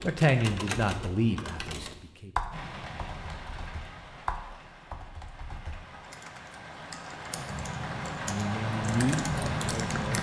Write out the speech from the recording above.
D'Artagnan did not believe Athos to be capable.